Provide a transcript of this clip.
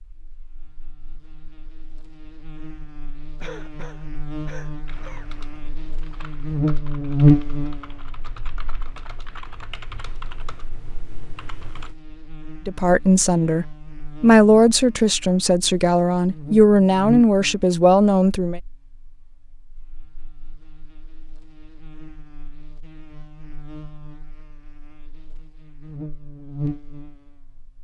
Depart and sunder. My lord Sir Tristram, said Sir Galeron, your renown in worship is well known through many.